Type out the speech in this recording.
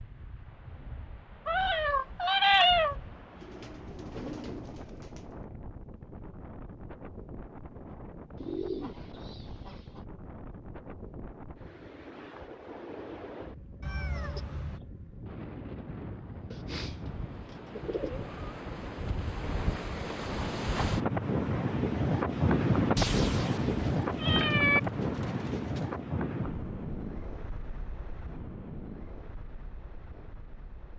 (no speech)